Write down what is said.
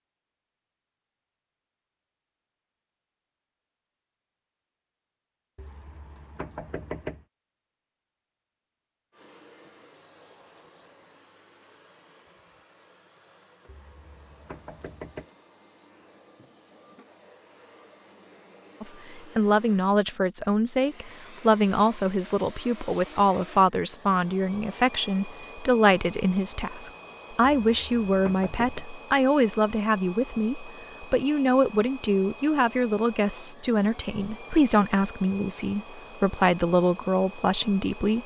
And loving knowledge for its own sake, loving also his little pupil with all a father's fond yearning affection, delighted in his task. "I wish you were, my pet. I always love to have you with me. But you know it wouldn't do. You have your little guests to entertain." "Please don't ask me, Lucy," replied the little girl, blushing deeply.